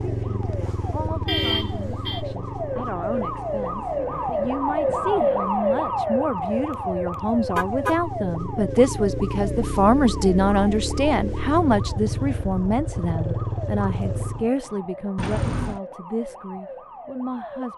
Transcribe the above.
All of the signs in this section at our own expense, but you might see how much more beautiful your homes are without them. But this was because the farmers did not understand how much this reform meant to them. And I had scarcely become reconciled to this grief when my husband